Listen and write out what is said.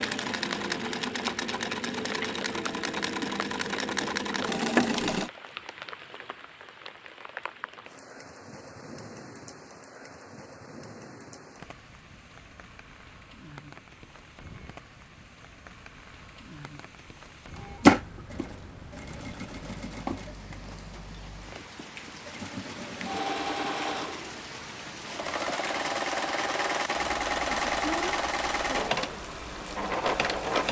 (no speech)